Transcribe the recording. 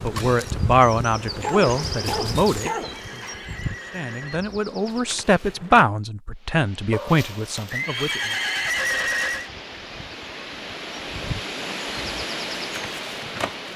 But were it to borrow an object of will, that is, emote it, understanding, then it would overstep its bounds and pretend to be acquainted with something of which it knows.